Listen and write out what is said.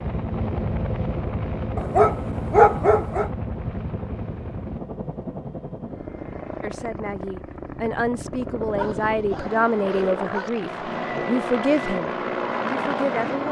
Said Maggie, an unspeakable anxiety predominating over her grief. You forgive him. You forgive everyone?